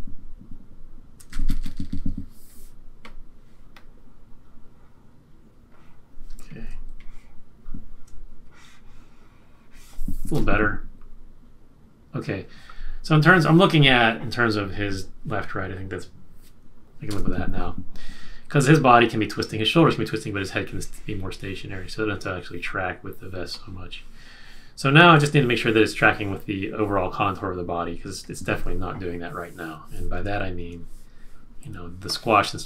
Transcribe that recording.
Okay. A little better. Okay. So in terms, I'm looking at in terms of his left, right. I think that's, I can live with that now. Because his body can be twisting, his shoulders can be twisting, but his head can be more stationary, so it doesn't have to actually track with the vest so much. So now I just need to make sure that it's tracking with the overall contour of the body, because it's definitely not doing that right now. And by that I mean, you know, the squash and